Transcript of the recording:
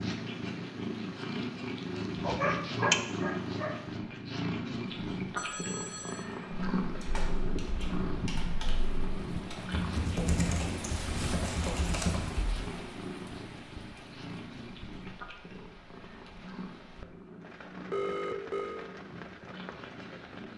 (no speech)